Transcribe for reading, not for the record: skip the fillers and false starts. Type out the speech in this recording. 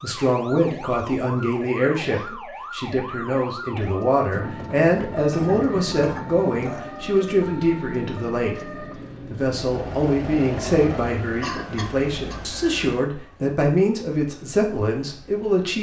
The strong wind caught the ungainly airship. She dipped her nose into the water, and as the motor was set going, she was driven deeper into the lake, the vessel only being saved by hurried deflation. It is assured that by means of its Zeppelins it will achieve